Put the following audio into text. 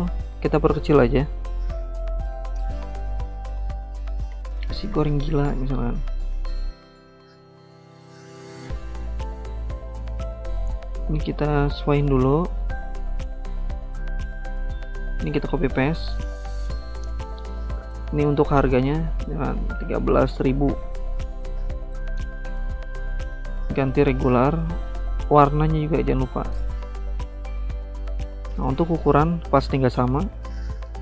kita perkecil aja. Nasi goreng gila misalkan. Ini kita sesuaiin dulu. Ini kita copy paste. Ini untuk harganya dengan 13.000. Ganti regular. Warnanya juga jangan lupa. Nah, untuk ukuran pasti nggak sama.